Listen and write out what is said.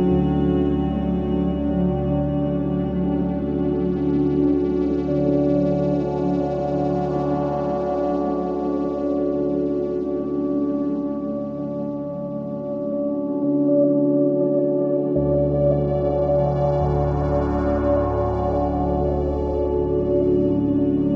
(no speech)